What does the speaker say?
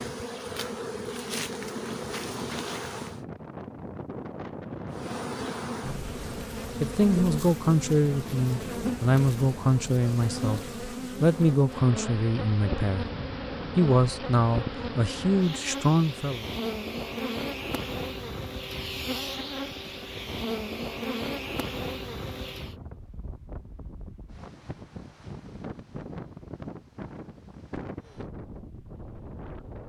If things must go contrary with me, then I must go contrary in myself. Let me go contrary in my parent. He was, now, a huge, strong fellow.